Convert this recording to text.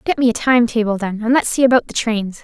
Get me a timetable then, and let's see about the trains.